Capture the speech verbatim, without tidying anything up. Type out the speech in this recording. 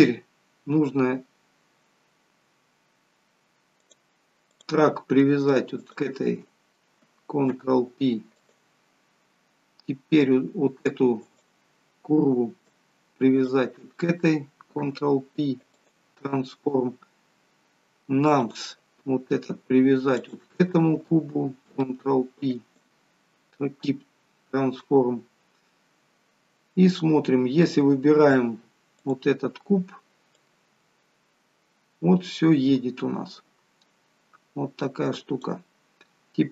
нужно трак привязать вот к этой контрол-P. Теперь вот эту курву привязать вот к этой контрол-P трансформ. Намс вот этот привязать вот к этому кубу контрол-P тип трансформ. И смотрим, если выбираем вот этот куб, вот все едет у нас. Вот такая штука.